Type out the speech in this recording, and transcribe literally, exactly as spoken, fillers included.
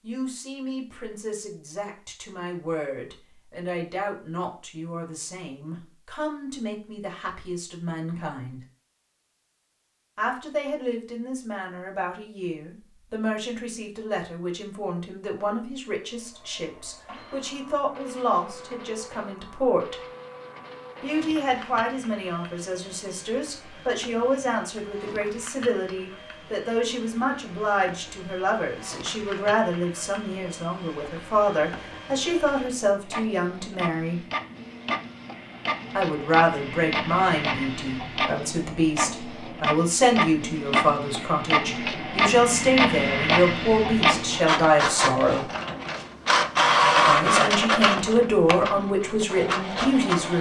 You see me, princess, exact to my word, and I doubt not you are the same, come to make me the happiest of mankind." After they had lived in this manner about a year, the merchant received a letter which informed him that one of his richest ships, which he thought was lost, had just come into port. Beauty had quite as many offers as her sisters, but she always answered with the greatest civility that though she was much obliged to her lovers, she would rather live some years longer with her father, as she thought herself too young to marry. "I would rather break mine, Beauty," answered the beast. "I will send you to your father's cottage. You shall stay there, and your poor beast shall die of sorrow." And when she came to a door on which was written, "Beauty's room,"